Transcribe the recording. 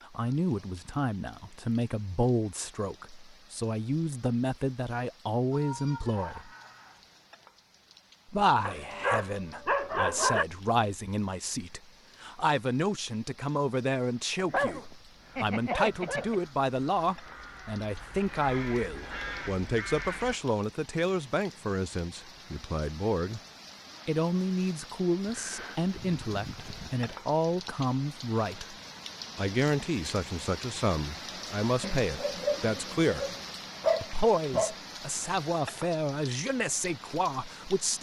I knew it was time now to make a bold stroke, so I used the method that I always employ. "By heaven," I said, rising in my seat, "I've a notion to come over there and choke you. I'm entitled to do it by the law, and I think I will." "One takes up a fresh loan at the Taylor's Bank, for instance," replied Borg. "It only needs coolness and intellect, and it all comes right." "I guarantee such and such a sum. I must pay it. That's clear." A poise, a savoir-faire, a je ne sais quoi, which